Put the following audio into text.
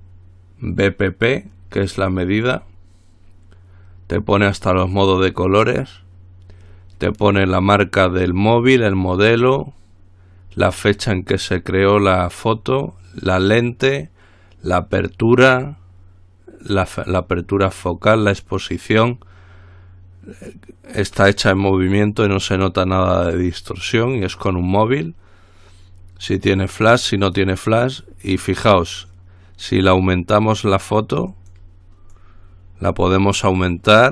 BPP, que es la medida, te pone hasta los modos de colores, te pone la marca del móvil, el modelo, la fecha en que se creó la foto, la lente, la apertura, la apertura focal, la exposición. Está hecha en movimiento y no se nota nada de distorsión y es con un móvil. Si tiene flash, si no tiene flash. Y fijaos, si la aumentamos la foto, la podemos aumentar